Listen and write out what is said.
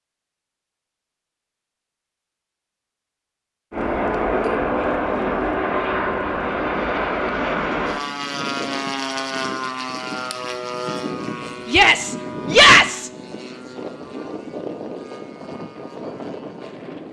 Yes! Yes!